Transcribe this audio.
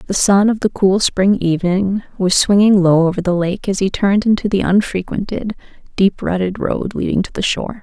The sun of the cool spring evening was swinging low over the lake as he turned into the unfrequented, deep-rutted road leading to the shore.